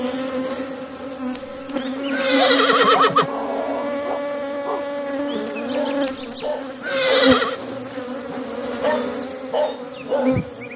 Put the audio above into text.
(no speech)